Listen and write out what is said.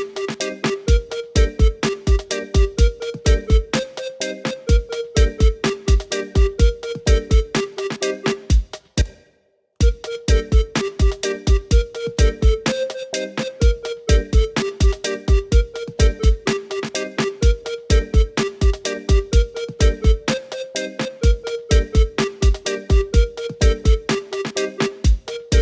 (no speech)